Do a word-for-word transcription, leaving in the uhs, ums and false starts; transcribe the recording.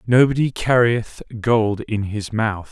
Nobody carrieth gold in his mouth,